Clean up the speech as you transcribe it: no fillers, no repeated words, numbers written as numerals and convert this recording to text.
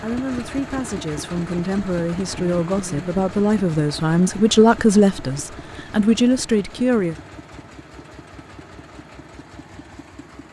I remember 3 passages from contemporary history or gossip about the life of those times which luck has left us, and which illustrate curious